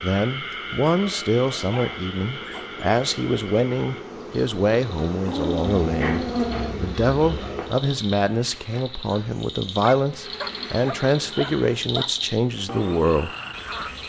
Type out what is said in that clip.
Then, one still summer evening, as he was wending his way homewards along a lane, the devil of his madness came upon him with a violence and transfiguration which changes the world.